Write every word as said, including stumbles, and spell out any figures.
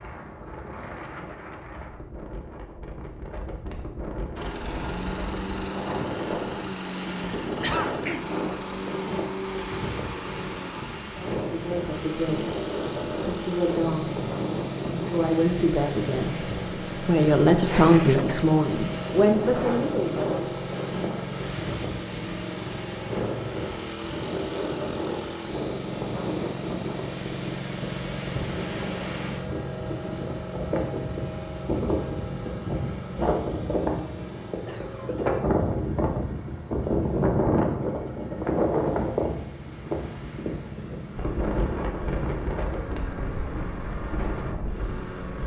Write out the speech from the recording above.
So I went to that again, where your letter found me this morning. Went but a little bit.